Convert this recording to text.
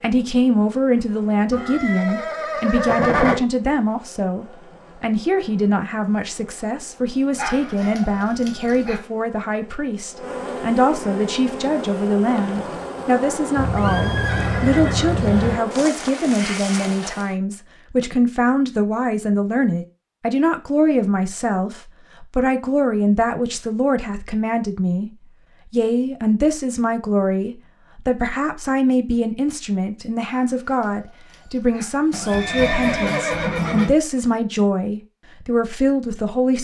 And he came over into the land of Gideon, and began to preach unto them also. And here he did not have much success, for he was taken and bound and carried before the high priest, and also the chief judge over the land. Now this is not all. Little children do have words given unto them many times, which confound the wise and the learned. I do not glory of myself, but I glory in that which the Lord hath commanded me. Yea, and this is my glory, that perhaps I may be an instrument in the hands of God, to bring some soul to repentance. And this is my joy. They were filled with the Holy